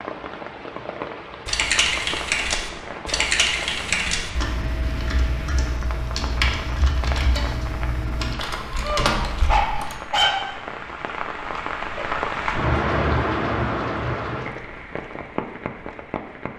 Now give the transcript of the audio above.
(no speech)